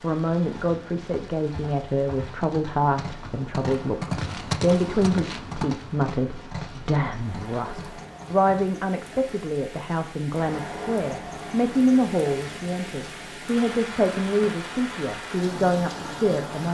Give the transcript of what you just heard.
For a moment Godfrey sat gazing at her with troubled heart and troubled look. Then between his teeth muttered, "Damn rust." Arriving unexpectedly at the house in Glamis Square, met him in the hall as she entered. He had just taken leave of Cynthia, who was going up the stair at the moment.